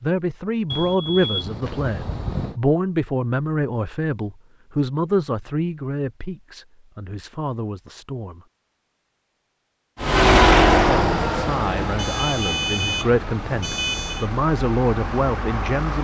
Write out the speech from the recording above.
There be 3 broad rivers of the plain, born before memory or fable, whose mothers are 3 grey peaks, and whose father was the storm. Sigh round Ireland in his great content, the miser lord of wealth in gems